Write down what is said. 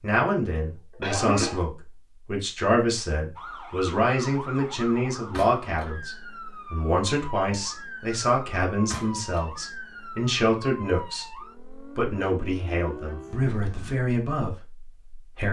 Now and then they saw smoke, which Jarvis said was rising from the chimneys of log cabins, and once or twice they saw cabins themselves in sheltered nooks, but nobody hailed them. River at the ferry above.